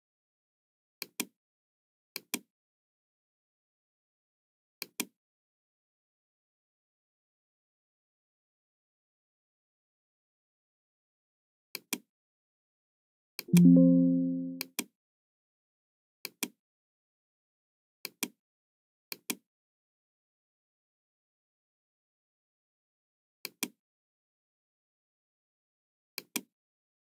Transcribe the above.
(no speech)